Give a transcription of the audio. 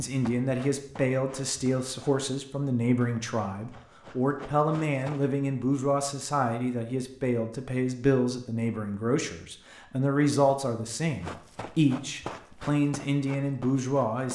Indian that he has failed to steal horses from the neighboring tribe, or tell a man living in bourgeois society that he has failed to pay his bills at the neighboring grocer's, and the results are the same. Each, Plains Indian and bourgeois, is